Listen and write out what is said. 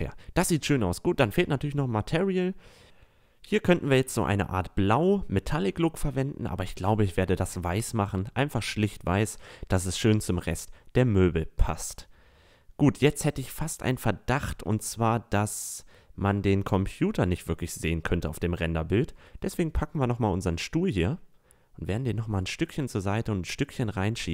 Ja, das sieht schön aus. Gut, dann fehlt natürlich noch Material. Hier könnten wir jetzt so eine Art Blau-Metallic-Look verwenden, aber ich glaube, ich werde das weiß machen. Einfach schlicht weiß, dass es schön zum Rest der Möbel passt. Gut, jetzt hätte ich fast einen Verdacht, und zwar, dass man den Computer nicht wirklich sehen könnte auf dem Renderbild. Deswegen packen wir nochmal unseren Stuhl hier und werden den nochmal ein Stückchen zur Seite und ein Stückchen reinschieben.